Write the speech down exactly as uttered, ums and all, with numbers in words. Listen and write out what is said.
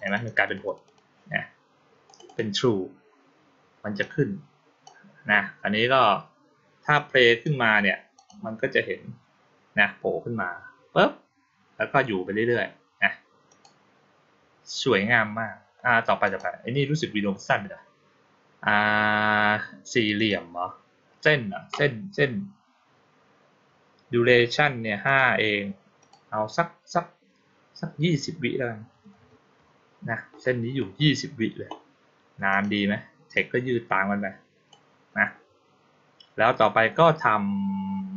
เห็นไหมมันกลายเป็นหกนะเป็น true มันจะขึ้นนะอันนี้ก็ถ้า play ขึ้นมาเนี่ยมันก็จะเห็นนะโผล่ขึ้นมาปุ๊บแล้วก็อยู่ไปเรื่อยๆนะสวยงามมากอ่าต่อไปต่อไปไอ้นี่รู้สึกวิดีโอสั้นเลยอ่าสี่เหลี่ยมเหรอเส้นอ่ะเส้นเส้น duration เนี่ยห้าเองเอาสักสักสักยี่สิบวิแล้วนะเส้นนี้อยู่ยี่สิบวิเลยนานดีไหมเทคก็ยืดตามกันไปนะแล้วต่อไปก็ทำ